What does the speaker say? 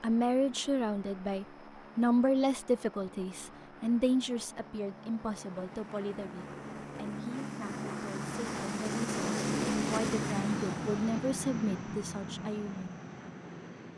A marriage surrounded by numberless difficulties and dangers appeared impossible to Polidori, and he frankly told Satan the reason why the Grand Duke would never submit to such a union.